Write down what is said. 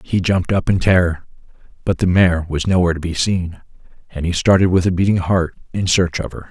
He jumped up in terror, but the mare was nowhere to be seen, and he started with a beating heart in search of her.